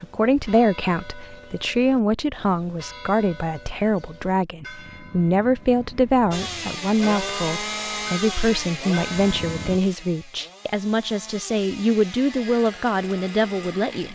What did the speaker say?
According to their account, the tree on which it hung was guarded by a terrible dragon, who never failed to devour, at one mouthful, every person who might venture within his reach. As much as to say you would do the will of God when the devil would let you.